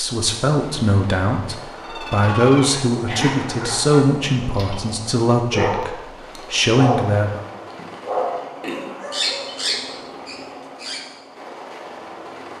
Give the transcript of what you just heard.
This was felt, no doubt, by those who attributed so much importance to logic, showing their